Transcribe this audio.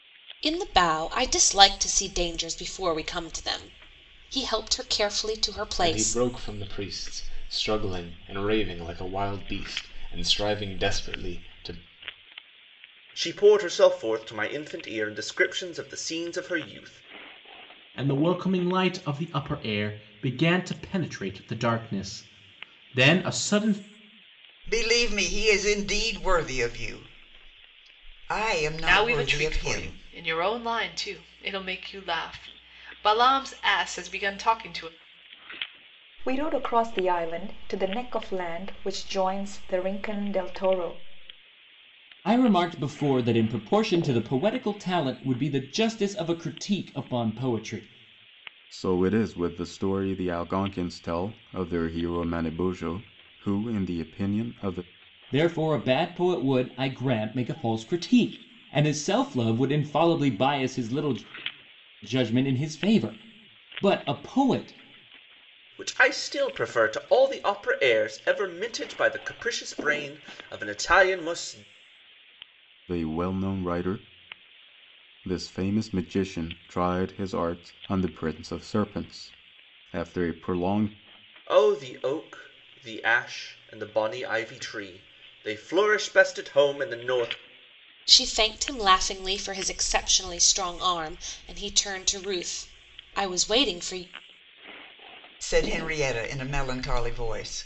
In the bow I dislike to see dangers before we come to them. He helped her carefully to her place. Then he broke from the priests, struggling and raving like a wild beast, and striving desperately to... She poured herself forth to my infant ear in descriptions of the scenes of her youth. And the welcoming light of the upper air began to penetrate the darkness. Then a sudden... Believe me, he is indeed worthy of you. I am not worthy of him. Now we've a treat for you. In your own line, too. It'll make you laugh. Balaam's ass has begun talking to him. We rode across the island to the neck of land which joins the Rincon del Toro. I remarked before that in proportion to the poetical talent would be the justice of a critique upon poetry. So it is with the story the Algonkins tell of their hero Manabozho, who, in the opinion of the... Therefore a bad poet would, I grant, make a false critique, and his self-love would infallibly bias his little judgment in his favor. But a poet... which I still prefer to all the opera airs ever minted by the capricious brain of an Italian A well-known writer, this famous magician tried his art on the Prince of Serpents. After a prolonged... Oh, the oak, the ash, and the bonny ivy tree, they flourish best at home in the north. She thanked him laughingly for his exceptionally strong arm, and he turned to Ruth. I was waiting for you, said Henrietta in a melancholy voice.